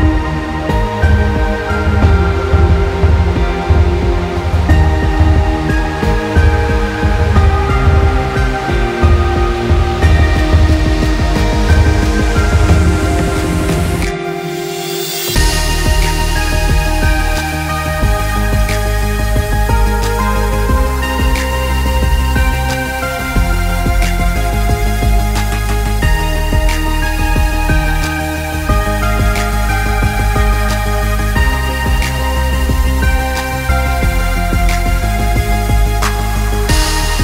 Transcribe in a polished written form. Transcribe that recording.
(no speech)